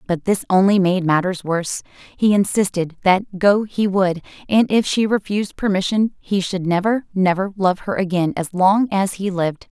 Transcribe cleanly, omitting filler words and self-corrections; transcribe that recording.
But this only made matters worse. He insisted that go he would, and if she refused permission, he should never love her again as long as he lived.